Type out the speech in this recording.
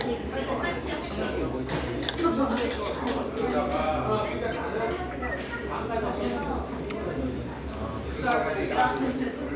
(no speech)